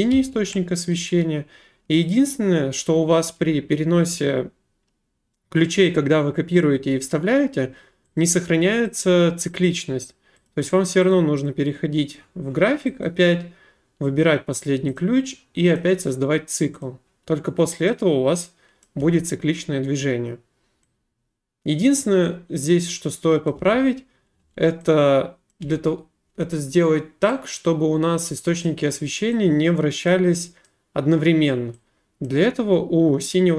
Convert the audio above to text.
источник освещения. И единственное, что у вас при переносе ключей, когда вы копируете и вставляете, не сохраняется цикличность. То есть вам все равно нужно переходить в график опять, выбирать последний ключ и опять создавать цикл. Только после этого у вас будет цикличное движение. Единственное здесь, что стоит поправить, это сделать так, чтобы у нас источники освещения не вращались одновременно. Для этого у синего